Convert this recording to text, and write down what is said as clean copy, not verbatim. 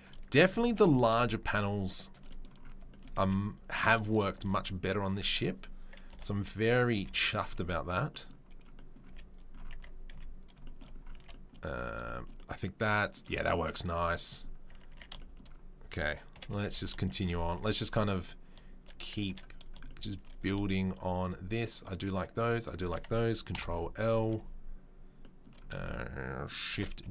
Definitely the larger panels have worked much better on this ship. So I'm very chuffed about that. I think that, yeah, that works nice. Okay, let's just continue on. Let's just kind of keep just building on this. I do like those. I do like those. Control L. Shift